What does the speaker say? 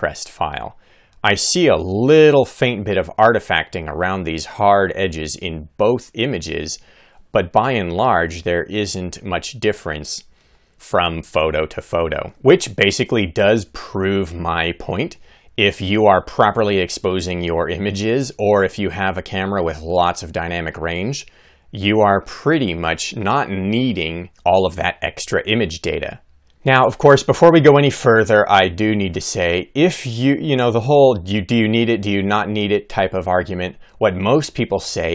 pressed file. I see a little faint bit of artifacting around these hard edges in both images, but by and large there isn't much difference from photo to photo, which basically does prove my point. If you are properly exposing your images, or if you have a camera with lots of dynamic range, you are pretty much not needing all of that extra image data. Now, of course, before we go any further, I do need to say, if the whole do you need it, do you not need it type of argument, what most people say